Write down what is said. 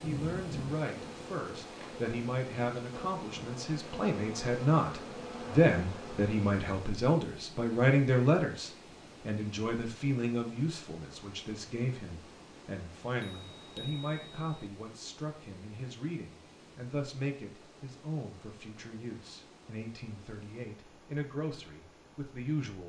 He learned to write first, that he might have an accomplishments his playmates had not, then that he might help his elders by writing their letters, and enjoy the feeling of usefulness which this gave him, and finally that he might copy what struck him in his reading, and thus make it his own for future use. In 1838, in a grocery, with the usual